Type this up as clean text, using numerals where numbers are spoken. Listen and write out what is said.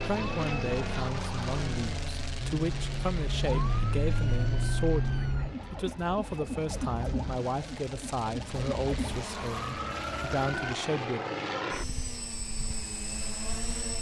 Frank one day found some long leaves, to which, from their shape, he gave the name of Sword Yew. It was now for the first time that my wife gave a sigh for her old Swiss home, down to the shed river.